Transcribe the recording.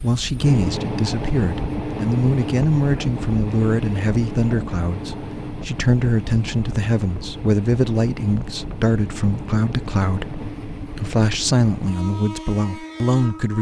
While she gazed, it disappeared, and the moon again emerging from the lurid and heavy thunderclouds, she turned her attention to the heavens, where the vivid lightnings darted from cloud to cloud, and flashed silently on the woods below. Alone could